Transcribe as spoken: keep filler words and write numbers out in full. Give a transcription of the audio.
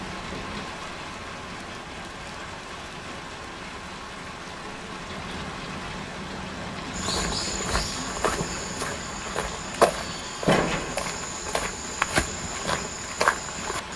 (no speech)